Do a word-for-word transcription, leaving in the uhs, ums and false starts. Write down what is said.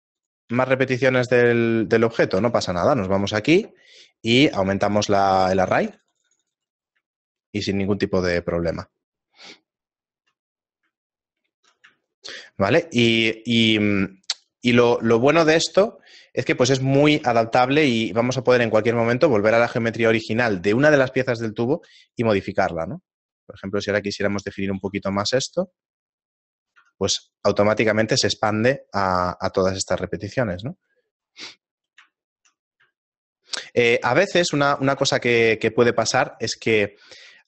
más repeticiones del, del objeto, no pasa nada. Nos vamos aquí y aumentamos la, el array y sin ningún tipo de problema. ¿Vale? Y, y, y lo, lo bueno de esto es que pues, es muy adaptable y vamos a poder en cualquier momento volver a la geometría original de una de las piezas del tubo y modificarla, ¿no? Por ejemplo, si ahora quisiéramos definir un poquito más esto, pues automáticamente se expande a, a todas estas repeticiones, ¿no? Eh, a veces una, una cosa que, que puede pasar es que